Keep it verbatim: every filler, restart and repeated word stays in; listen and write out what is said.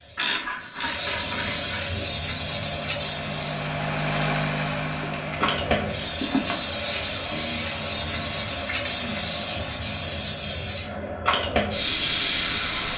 (no speech)